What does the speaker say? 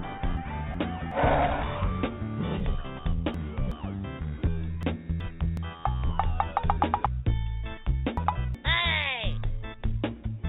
(no speech)